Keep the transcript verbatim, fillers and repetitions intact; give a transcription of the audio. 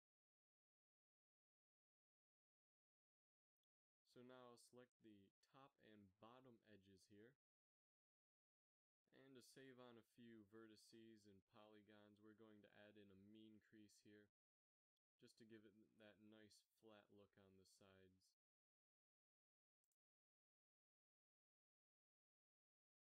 So now I'll select the top and bottom edges here. And to save on a few vertices and polygons, we're going to add in a mean crease here, just to give it that nice flat look on the sides.